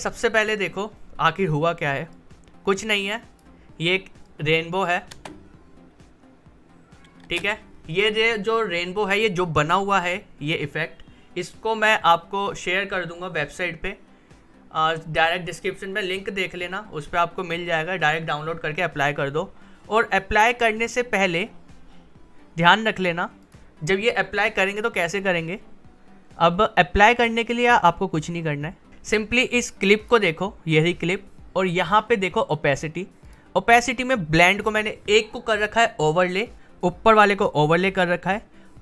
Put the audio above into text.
सबसे पहले देखो आखिर हुआ क्या है, कुछ नहीं है, ये एक रेनबो है, ठीक है। ये जो रेनबो है, ये जो बना हुआ है ये इफ़ेक्ट, इसको मैं आपको शेयर कर दूंगा वेबसाइट पे, डायरेक्ट डिस्क्रिप्शन में लिंक देख लेना, उस पर आपको मिल जाएगा, डायरेक्ट डाउनलोड करके अप्लाई कर दो। और अप्लाई करने से पहले ध्यान रख लेना, जब ये अप्लाई करेंगे तो कैसे करेंगे। अब अप्लाई करने के लिए आपको कुछ नहीं करना है, सिंपली इस क्लिप को देखो, यही क्लिप, और यहाँ पे देखो ओपेसिटी। ओपेसिटी में ब्लेंड को मैंने एक को कर रखा है ओवरले, ऊपर वाले को ओवरले कर रखा है,